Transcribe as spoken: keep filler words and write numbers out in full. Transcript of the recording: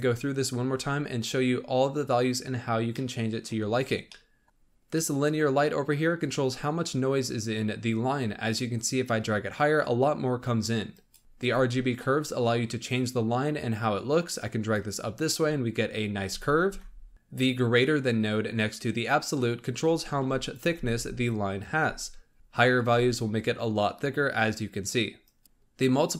go through this one more time and show you all of the values and how you can change it to your liking. This linear light over here controls how much noise is in the line. As you can see, if I drag it higher, a lot more comes in. The R G B curves allow you to change the line and how it looks. I can drag this up this way and we get a nice curve. The greater than node next to the absolute controls how much thickness the line has. Higher values will make it a lot thicker, as you can see. The multiply